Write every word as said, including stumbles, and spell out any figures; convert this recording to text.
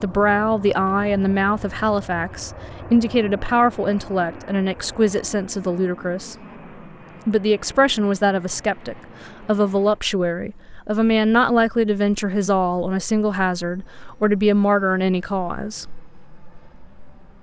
The brow, the eye, and the mouth of Halifax indicated a powerful intellect and an exquisite sense of the ludicrous. But the expression was that of a skeptic, of a voluptuary, of a man not likely to venture his all on a single hazard, or to be a martyr in any cause.